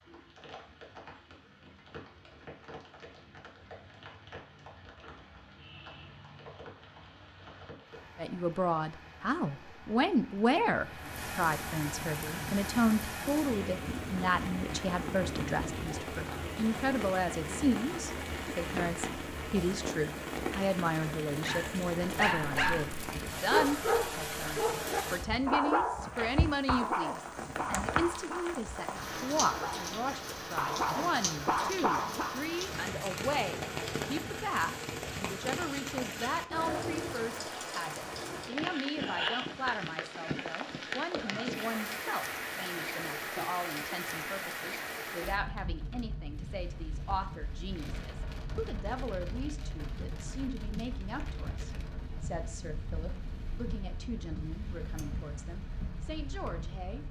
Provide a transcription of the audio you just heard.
Bet you abroad. How? When? Where? Cried Prince Herbert, in a tone totally different from that in which he had first addressed Mr. Ferguson. Incredible as it seems, said Clarence, it is true. I admire her ladyship more than ever I did. Done, said Clarence. For 10 guineas, for any money you please. And instantly they set squawk to Rochford cried 1, 2, 3, and away. Keep the path, and whichever reaches that elm tree first has it. Damn me if I don't flatter myself, though. One can make oneself famous enough to all intents and purposes without having anything to say to these author geniuses. Who the devil are these two that seem to be making up to us? Said Sir Philip, looking at two gentlemen who were coming towards them. St. George, hey?